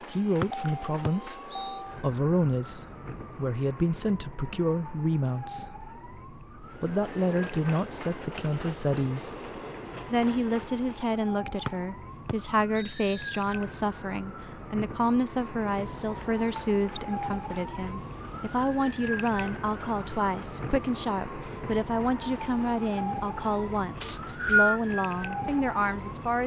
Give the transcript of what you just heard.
He wrote from the province of Voronezh, where he had been sent to procure remounts. But that letter did not set the Countess at ease. Then he lifted his head and looked at her, his haggard face drawn with suffering, and the calmness of her eyes still further soothed and comforted him. "If I want you to run, I'll call twice, quick and sharp. But if I want you to come right in, I'll call once, low and long." Putting their arms as far